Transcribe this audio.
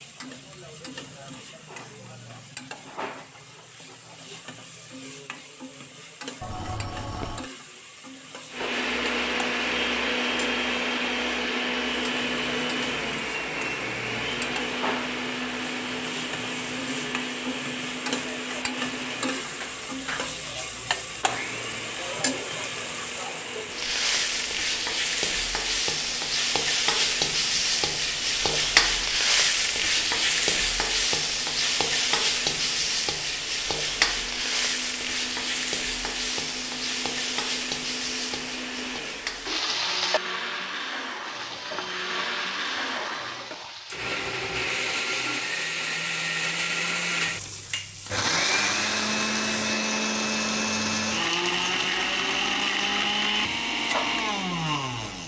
(no speech)